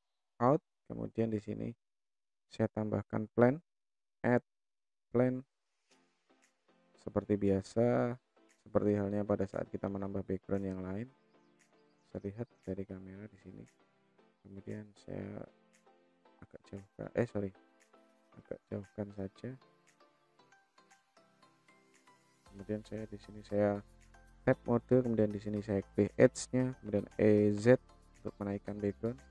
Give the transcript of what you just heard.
out, kemudian di sini saya tambahkan plan, add plan. Seperti biasa, seperti halnya pada saat kita menambah background yang lain. Saya lihat dari kamera di sini. Kemudian saya agak jauhkan saja. Kemudian saya di sini saya tab mode, kemudian di sini saya pilih edge-nya, kemudian EZ untuk menaikkan background.